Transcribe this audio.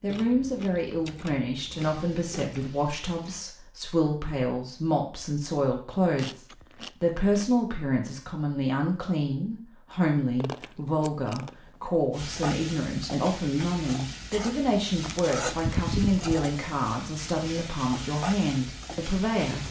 Their rooms are very ill furnished and often beset with washtubs, swill pails, mops and soiled clothes. Their personal appearance is commonly unclean, homely, vulgar, coarse and ignorant, and often numbing. Their divinations work by cutting and dealing cards or studying the palm of your hand. The purveyor